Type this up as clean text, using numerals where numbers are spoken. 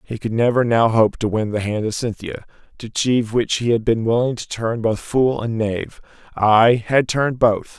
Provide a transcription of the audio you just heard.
He could never now hope to win the hand of Cynthia, to achieve which he had been willing to turn both fool and knave. I had turned both.